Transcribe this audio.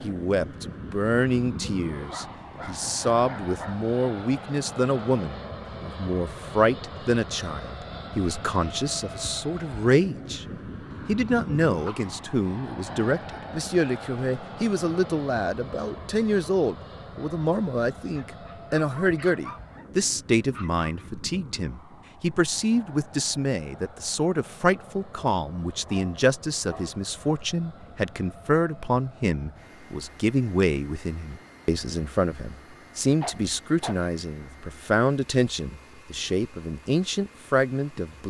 He wept burning tears. He sobbed with more weakness than a woman, with more fright than a child. He was conscious of a sort of rage. He did not know against whom it was directed. Monsieur le Curé, he was a little lad, about 10 years old, with a marmot, I think, and a hurdy-gurdy. This state of mind fatigued him. He perceived with dismay that the sort of frightful calm which the injustice of his misfortune had conferred upon him was giving way within him. Faces in front of him seemed to be scrutinizing with profound attention the shape of an ancient fragment of blue